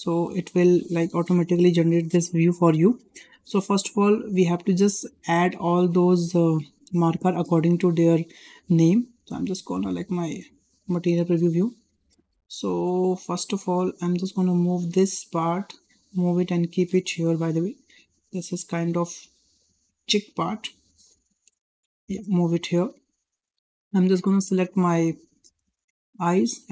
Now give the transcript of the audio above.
So it will like automatically generate this view for you. So first of all, we have to just add all those marker according to their name. So I'm just gonna like my material preview view. So first of all, I'm just gonna move this part, move it and keep it here. By the way, this is kind of chick part. Yeah, move it here. I'm just gonna select my eyes